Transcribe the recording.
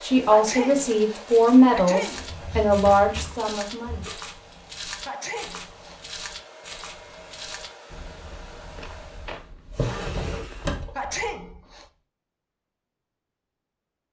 She also received 4 medals and a large sum of money.